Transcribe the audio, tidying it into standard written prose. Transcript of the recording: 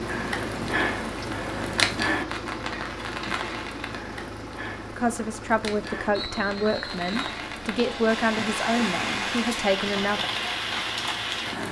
Because of his trouble with the Coketown workmen, to get work under his own name, he had taken another.